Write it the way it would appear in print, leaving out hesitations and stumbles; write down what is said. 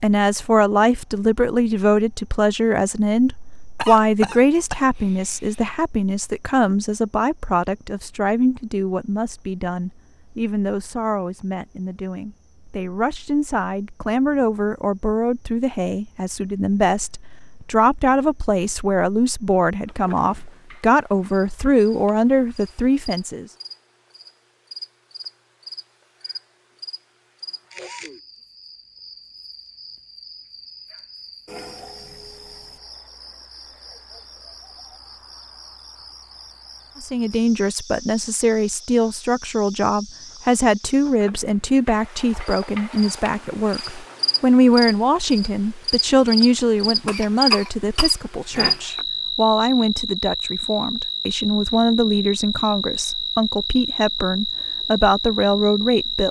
And as for a life deliberately devoted to pleasure as an end, why, the greatest happiness is the happiness that comes as a byproduct of striving to do what must be done, even though sorrow is met in the doing. They rushed inside, clambered over or burrowed through the hay, as suited them best, dropped out of a place where a loose board had come off, got over, through, or under the 3 fences. Crossing a dangerous but necessary steel structural job, has had 2 ribs and 2 back teeth broken and is back at work. When we were in Washington, the children usually went with their mother to the Episcopal Church, while I went to the Dutch Reformed with one of the leaders in Congress, Uncle Pete Hepburn, about the railroad rate bill.